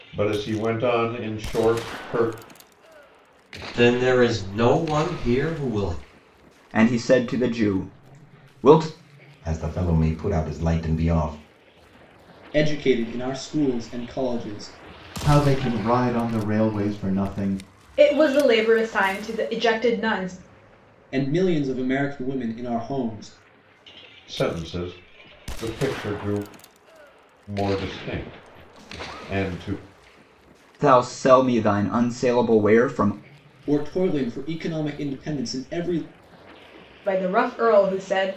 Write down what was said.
But as he went on in short, curt... Then there is no one here who will... And he said to the Jew, Wilt, as the fellow may put out his light and be off, educated in our schools and colleges, how they can ride on the railways for nothing. It was the labor assigned to the ejected nuns. And millions of American women in our homes. Sentences, the picture grew more distinct. And to... Thou sell me thine unsaleable ware from... Or toiling for economic independence in every... By the rough earl who said,